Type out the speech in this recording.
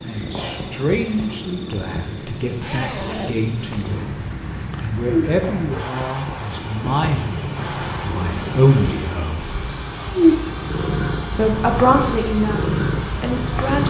and strangely glad to get back again to you, and wherever you are is my home, my only home. But apparently enough, and it's bright